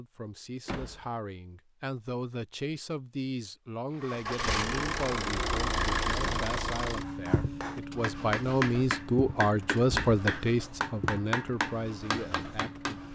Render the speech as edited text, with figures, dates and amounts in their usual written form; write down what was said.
from ceaseless harrying, and though the chase of these long-legged and nimble weasels was no facile affair, it was by no means too arduous for the tastes of an enterprising and active